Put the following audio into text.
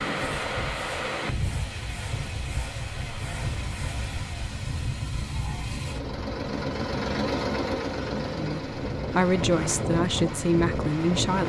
I rejoiced that I should see Macklin in Shiloh.